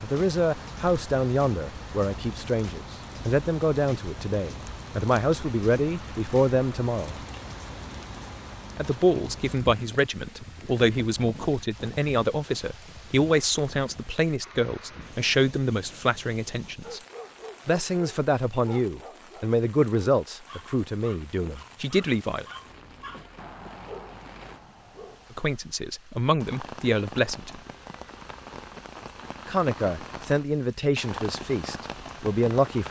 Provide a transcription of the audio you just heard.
There is a house down yonder where I keep strangers, and let them go down to it today, and my house will be ready before them tomorrow." At the balls given by his regiment, although he was more courted than any other officer, he always sought out the plainest girls and showed them the most flattering attentions. "Blessings for that upon you, and may the good results accrue to me, Duna." She did leave Ireland. Acquaintances, among them the Earl of Blessington. Connachar sent the invitation to his feast. Will be unlucky